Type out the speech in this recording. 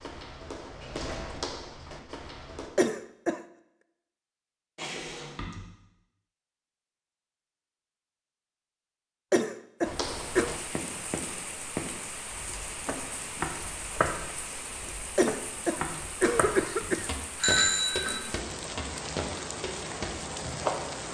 (no speech)